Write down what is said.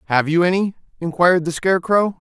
"Have you any?" inquired the Scarecrow.